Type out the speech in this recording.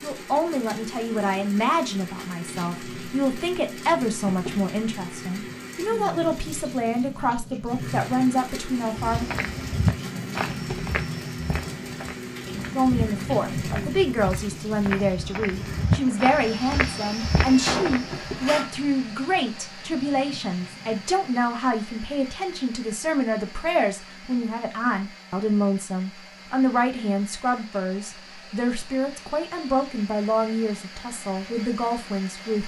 You'll only let me tell you what I imagine about myself, you will think it ever so much more interesting. You know that little piece of land across the brook that runs up between our farm? Only in the fort. The big girls used to lend me theirs to read. She was very handsome, and she went through great tribulations. I don't know how you can pay attention to the sermon or the prayers when you have it on. Loud and lonesome. On the right hand, scrub firs, their spirits quite unbroken by long years of tussle with the gulf winds through